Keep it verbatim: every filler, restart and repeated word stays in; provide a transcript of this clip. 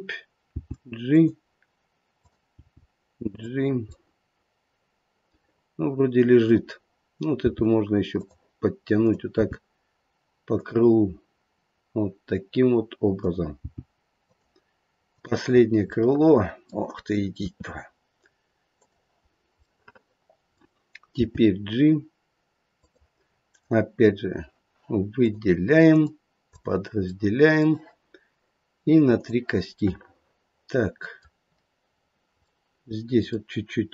Джи. Джи. Ну, вроде лежит. Ну, вот эту можно еще подтянуть вот так по крылу. Вот таким вот образом. Последнее крыло. Ох ты, иди-то. Теперь G. Опять же выделяем, подразделяем и на три кости. Так. Здесь вот чуть-чуть